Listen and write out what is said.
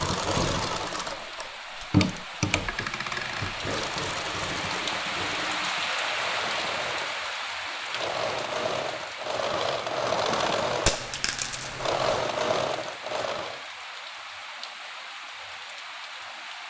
(no speech)